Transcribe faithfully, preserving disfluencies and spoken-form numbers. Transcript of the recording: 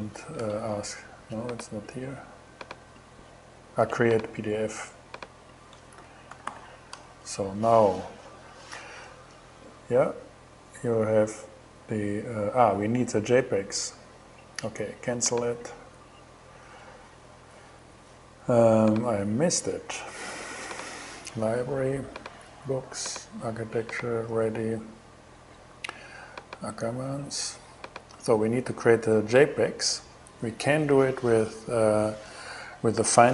uh, ask, no, it's not here. I create P D F. So now, yeah, you have the, uh, ah, we need the JPEGs. Okay, cancel it. Um, I missed it. Library, books, architecture, ready, commands. So we need to create the JPEGs. We can do it with uh, with the find